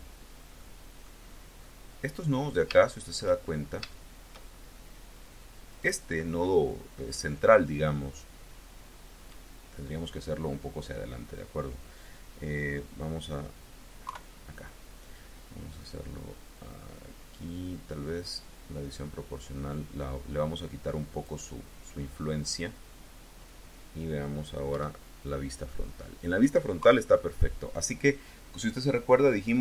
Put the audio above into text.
Estos nodos de acá, si usted se da cuenta, este nodo central, digamos, tendríamos que hacerlo un poco hacia adelante, ¿de acuerdo? Vamos a acá, vamos a hacerlo aquí, tal vez la división proporcional le vamos a quitar un poco su influencia y veamos ahora la vista frontal. En la vista frontal está perfecto, así que si usted se recuerda, dijimos